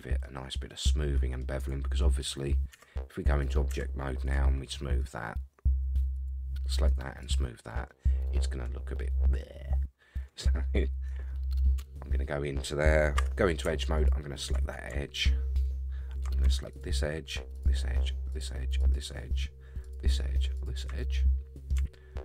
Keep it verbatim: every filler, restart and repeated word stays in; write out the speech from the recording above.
it a nice bit of smoothing and beveling, because obviously if we go into object mode now and we smooth that, select that and smooth that, it's going to look a bit there. So I'm going to go into there, go into edge mode, I'm going to select that edge, I'm going to select this edge, this edge, this edge, this edge, this edge, this edge.